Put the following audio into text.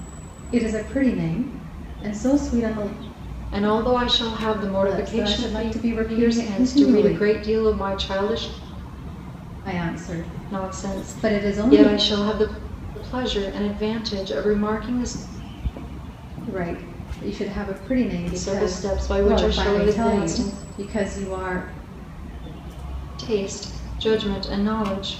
It is a pretty name, and so sweet on the lips. And although I shall have the mortification of like to be repeating and to read a great deal of my childish, I answered, nonsense, but it is only, yet I shall have the pleasure and advantage of remarking this. Right, you should have a pretty name because several steps by which I shall have advanced because you are taste, judgment, and knowledge.